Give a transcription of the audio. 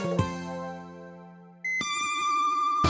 (no speech)